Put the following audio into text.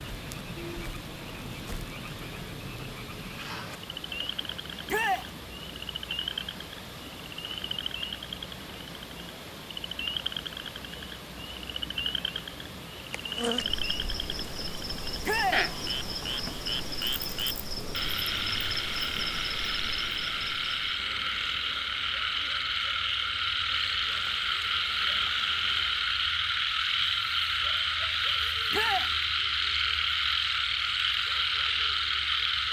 (no speech)